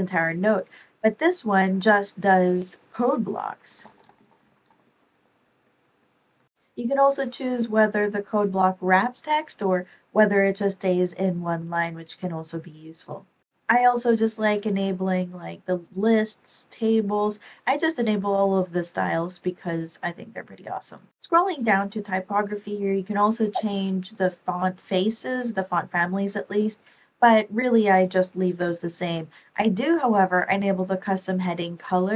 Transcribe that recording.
entire note, but this one just does code blocks. You can also choose whether the code block wraps text or whether it just stays in one line, which can also be useful. I also just like enabling like the lists, tables. I just enable all of the styles because I think they're pretty awesome. Scrolling down to typography here, you can also change the font faces, the font families at least, but really I just leave those the same. I do, however, enable the custom heading color.